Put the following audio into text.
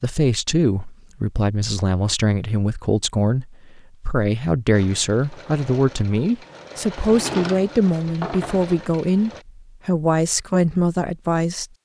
"The face, too," replied Mrs. Lamwell, staring at him with cold scorn. "Pray, how dare you, sir, utter the word to me?" "Suppose we wait a moment before we go in," her wise grandmother advised.